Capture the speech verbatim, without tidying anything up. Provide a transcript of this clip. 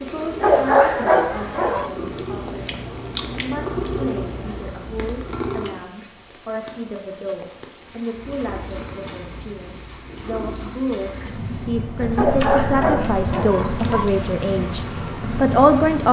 Because unpredictable outcomes must play either a horse, a lamb, or a seed of a doe, and the two legends differ here. The bull is permitted to sacrifice those of a greater age, but all burnt